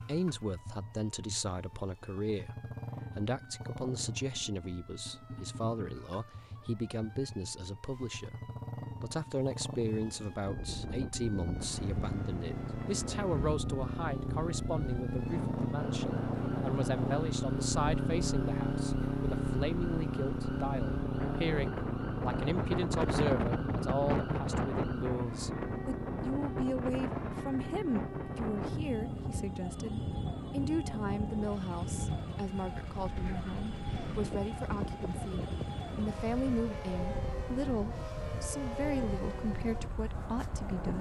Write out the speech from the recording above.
Ainsworth had then to decide upon a career, and acting upon the suggestion of Ebers, his father-in-law, he began business as a publisher. But after an experience of about 18 months, he abandoned it. This tower rose to a height corresponding with the roof of the mansion, and was embellished on the side facing the house with a flamingly gilt dial, appearing like an impudent observer at all that passed within doors. But you will be away from him if you were here, he suggested. In due time, the mill house, as Margaret called her new home, was ready for occupancy, and the family moved in. Little, so very little compared to what ought to be done.